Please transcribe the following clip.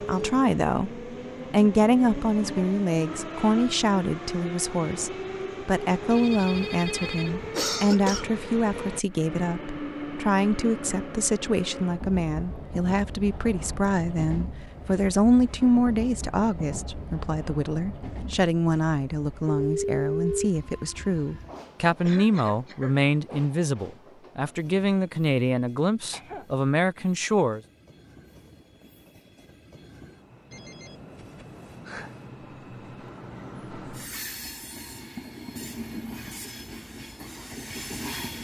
I'll try, though." And getting up on his weary legs, Corny shouted till he was hoarse. But Echo alone answered him, and after a few efforts he gave it up, trying to accept the situation like a man. "You'll have to be pretty spry, then, for there's only 2 more days to August," replied the whittler, shutting one eye to look along his arrow and see if it was true. Captain Nemo remained invisible, after giving the Canadian a glimpse of American shores.